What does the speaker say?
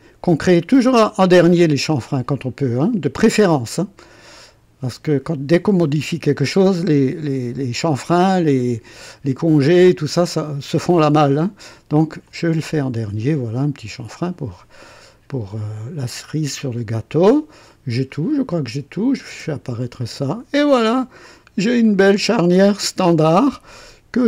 qu'on crée toujours en dernier les chanfreins quand on peut, hein, de préférence. Hein, parce que dès qu'on modifie quelque chose, les chanfreins, les congés, tout ça, ça se font la malle. Hein. Donc je le fais en dernier, voilà un petit chanfrein pour la cerise sur le gâteau. J'ai tout, je crois que j'ai tout, je fais apparaître ça. Et voilà, j'ai une belle charnière standard